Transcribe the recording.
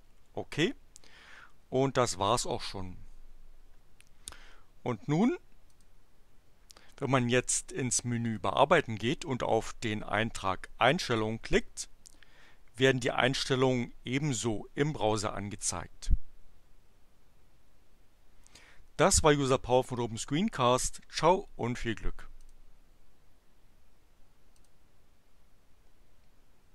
Okay. Und das war's auch schon. Und nun, wenn man jetzt ins Menü Bearbeiten geht und auf den Eintrag Einstellungen klickt, werden die Einstellungen ebenso im Browser angezeigt. Das war UserPower von Open Screencast. Ciao und viel Glück!